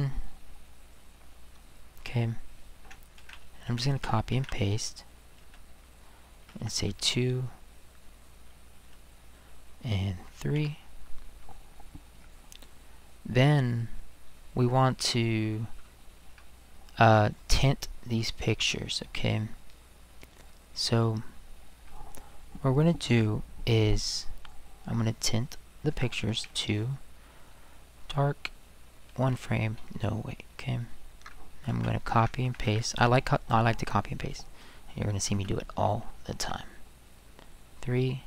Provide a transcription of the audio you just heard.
Okay. And I'm just going to copy and paste and say 2 and 3. Then we want to tint these pictures, okay? So what we're going to do is I'm going to tint the pictures to dark 1 frame, no wait, okay? I'm going to copy and paste. I like to copy and paste. You're going to see me do it all the time. 3